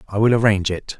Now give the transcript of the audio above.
I will arrange it.